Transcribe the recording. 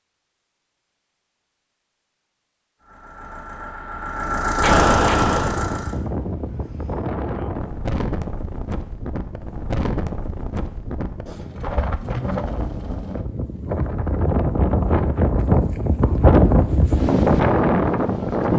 (no speech)